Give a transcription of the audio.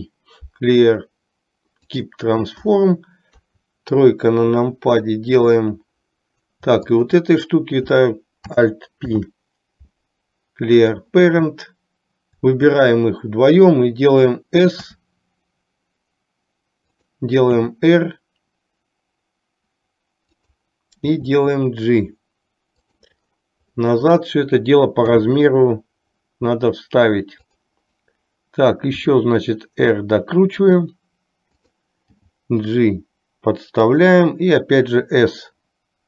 Clear Keep Transform. Тройка на нампаде. Делаем так. И вот этой штуки это Alt-P. Clear Parent. Выбираем их вдвоем и делаем S. Делаем R. И делаем G. Назад все это дело по размеру надо вставить. Так, еще, значит, R докручиваем. G подставляем. И опять же S.